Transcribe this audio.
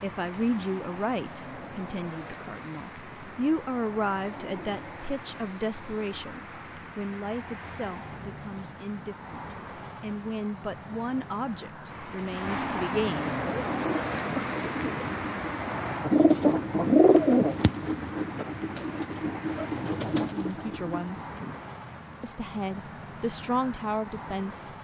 "If I read you aright," continued the cardinal, "you are arrived at that pitch of desperation when life itself becomes indifferent, and when but one object remains to be gained." In future ones. It's the head, the strong tower of defense.